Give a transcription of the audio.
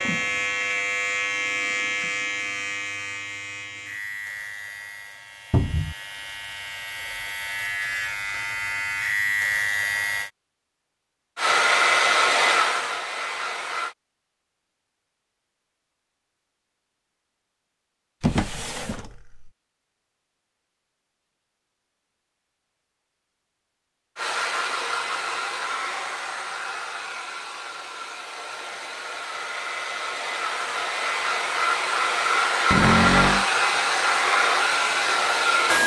(no speech)